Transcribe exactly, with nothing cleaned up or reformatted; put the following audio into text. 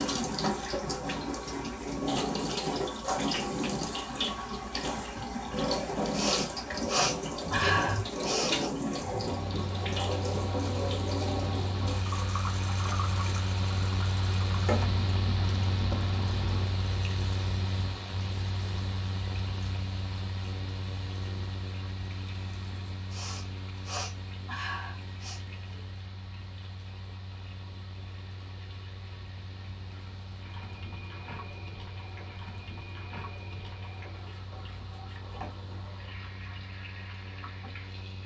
(no speech)